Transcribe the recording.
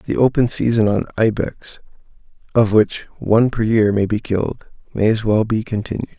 The open season on ibex, of which 1 per year may be killed, may as well be continued.